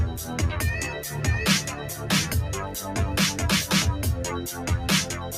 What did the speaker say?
(no speech)